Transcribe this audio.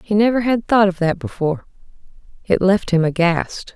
He never had thought of that before. It left him aghast.